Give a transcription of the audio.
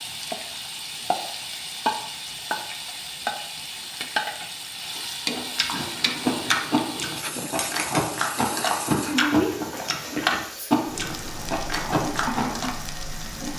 (no speech)